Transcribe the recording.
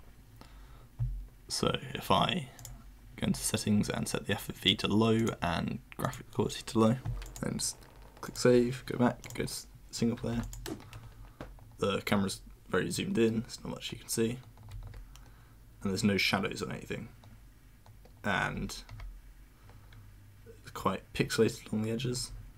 So if I go into settings and set the FFV to low and graphic quality to low, then just click save, go back, go to single player. The camera's very zoomed in, there's not much you can see, and there's no shadows on anything, and it's quite pixelated along the edges.